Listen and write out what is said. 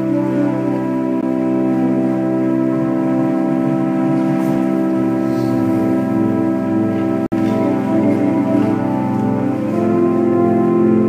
(no speech)